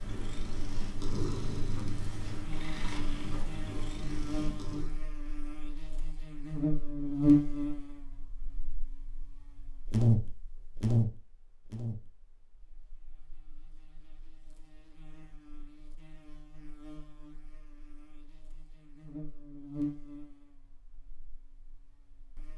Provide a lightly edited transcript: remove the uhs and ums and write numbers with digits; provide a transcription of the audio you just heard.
(no speech)